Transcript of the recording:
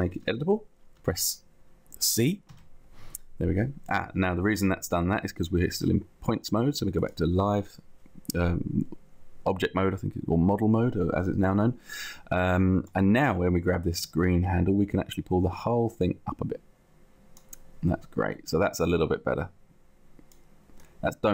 make it editable, press C. There we go. Now the reason that's done that is because we're still in points mode, so we go back to live object mode, I think, or model mode, as it's now known. And now when we grab this green handle, we can actually pull the whole thing up a bit. And that's great. So that's a little bit better.